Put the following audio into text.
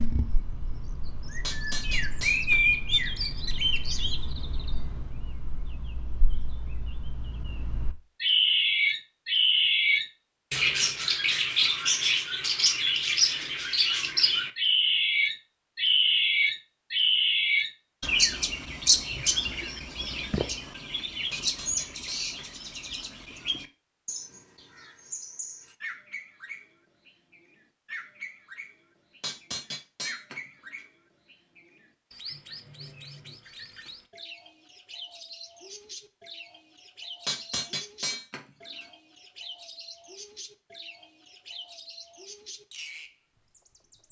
(no speech)